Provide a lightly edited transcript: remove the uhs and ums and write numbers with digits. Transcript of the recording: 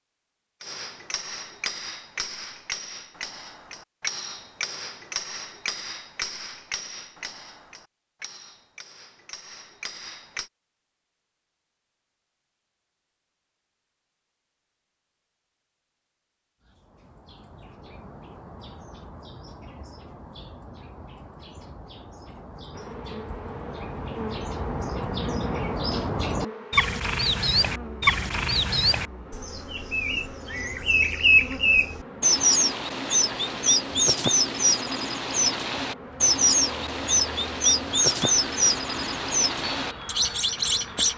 (no speech)